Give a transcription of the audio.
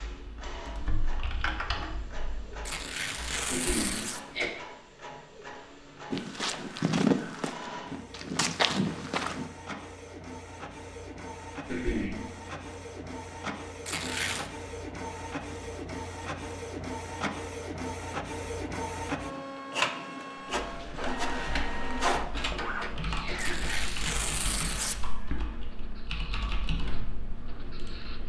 (no speech)